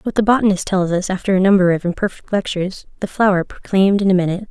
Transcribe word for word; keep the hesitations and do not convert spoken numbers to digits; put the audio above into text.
What the botanist tells us after a number of imperfect lectures, the flower proclaimed in a minute.